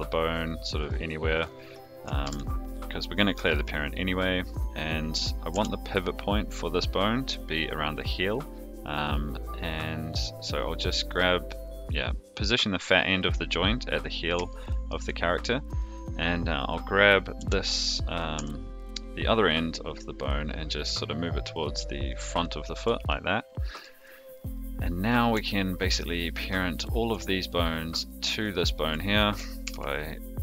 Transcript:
the bone sort of anywhere, because we're going to clear the parent anyway, and I want the pivot point for this bone to be around the heel, and so I'll just grab, position the fat end of the joint at the heel of the character, and I'll grab this the other end of the bone and just sort of move it towards the front of the foot like that. And now we can basically parent all of these bones to this bone here by